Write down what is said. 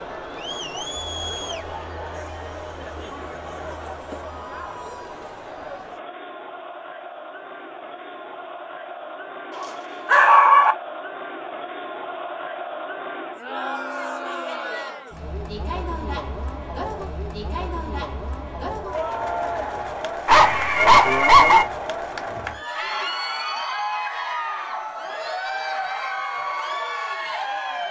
(no speech)